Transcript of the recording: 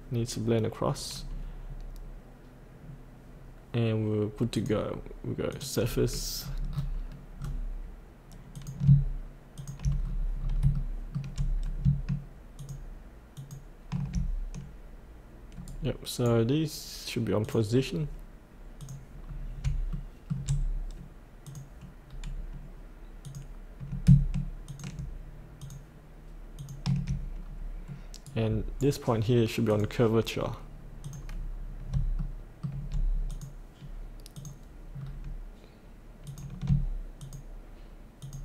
needs to blend across, and we're good to go. We go surface, yep, so these should be on position. And this point here should be on curvature.